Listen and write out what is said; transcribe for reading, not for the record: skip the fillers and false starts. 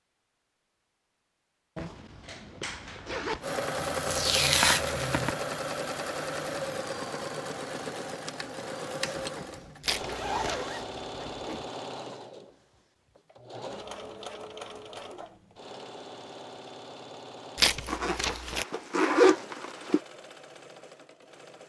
(no speech)